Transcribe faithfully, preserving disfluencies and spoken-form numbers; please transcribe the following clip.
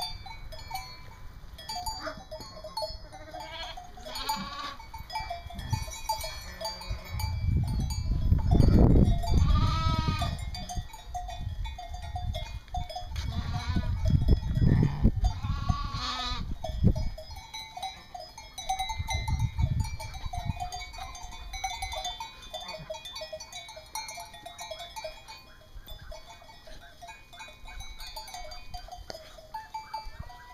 (no speech)